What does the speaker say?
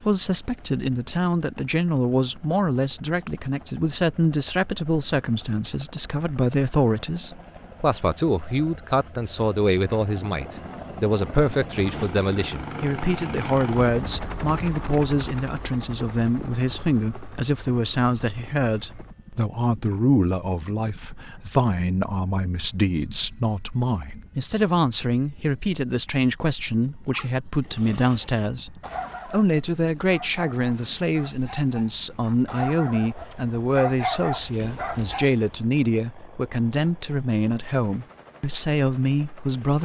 It was suspected in the town that the General was more or less directly connected with certain disreputable circumstances discovered by the authorities. Passepartout hewed, cut, and sawed away with all his might. There was a perfect reach for demolition. He repeated the horrid words, marking the pauses in the utterances of them with his finger, as if they were sounds that he heard. Thou art the ruler of life. Thine are my misdeeds, not mine. Instead of answering, he repeated the strange question which he had put to me downstairs. Only to their great chagrin the slaves in attendance on Ione and the worthy Sosier, as jailer to Nydia, were condemned to remain at home. You say of me, whose brother